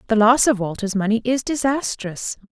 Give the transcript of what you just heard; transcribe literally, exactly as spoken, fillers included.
The loss of Walter's money is disastrous.